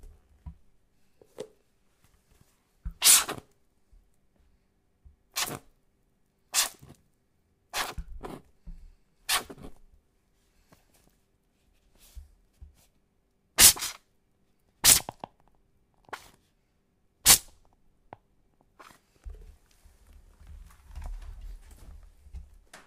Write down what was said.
(no speech)